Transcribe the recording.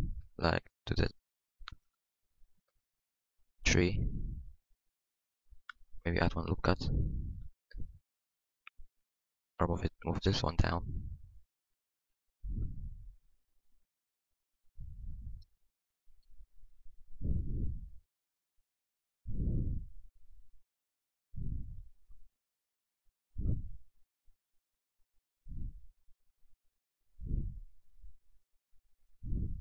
like to the tree. Maybe add one loop cut. Or move this one down.